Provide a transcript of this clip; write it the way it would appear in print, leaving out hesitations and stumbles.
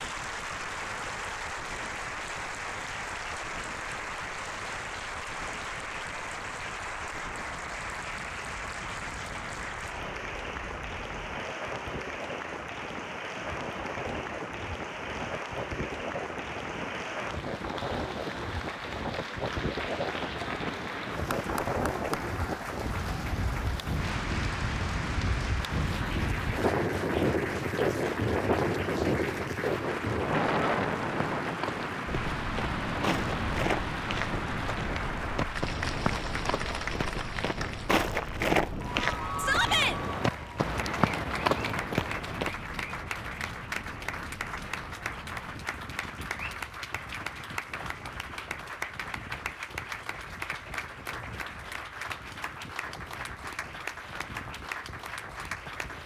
(no speech)